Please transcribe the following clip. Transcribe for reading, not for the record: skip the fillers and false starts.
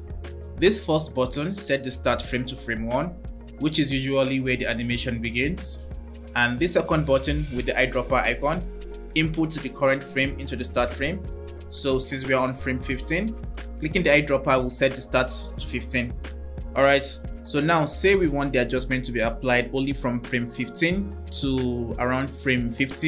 This first button sets the start frame to frame 1, which is usually where the animation begins, and this second button with the eyedropper icon inputs the current frame into the start frame. So since we are on frame 15, clicking the eyedropper will set the start to 15. Alright, so now say we want the adjustment to be applied only from frame 15 to around frame 50.